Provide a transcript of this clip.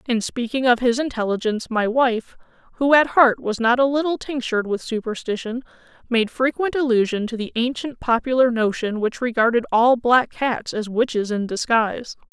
In speaking of his intelligence, my wife, who at heart was not a little tinctured with superstition, made frequent allusion to the ancient popular notion which regarded all black cats as witches in disguise.